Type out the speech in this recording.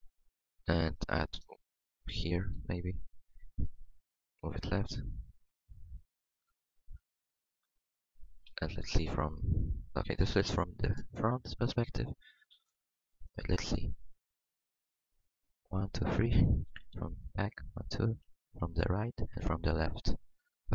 and add here, maybe move it left, and let's see from, okay, this is from the front perspective, but let's see, 1, 2, 3 from back, 1, 2 from the right and from the left.